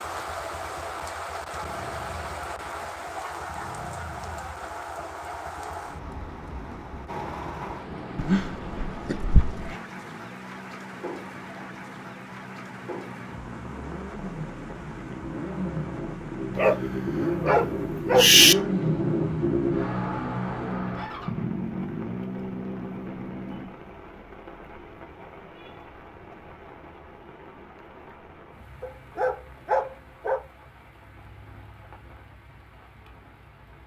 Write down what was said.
(no speech)